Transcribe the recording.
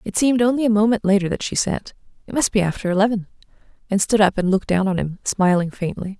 It seemed only a moment later that she said, "It must be after 11," and stood up and looked down on him, smiling faintly.